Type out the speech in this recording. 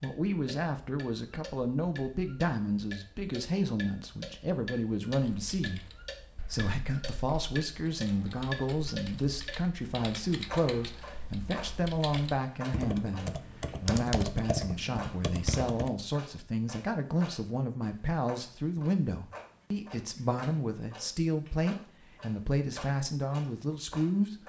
What we was after was a couple of noble big diamonds as big as hazelnuts, which everybody was running to see. So I got the false whiskers and the goggles and this countrified suit of clothes and fetched them along back in a handbag. And when I was passing a shop where they sell all sorts of things, I got a glimpse of one of my pals through the window. It's bottomed with a steel plate, and the plate is fastened on with little screws.